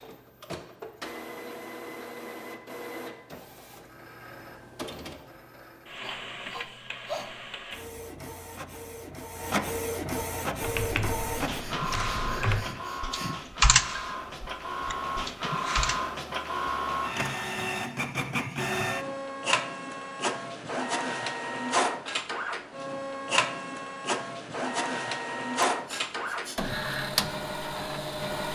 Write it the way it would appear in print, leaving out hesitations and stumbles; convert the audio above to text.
(no speech)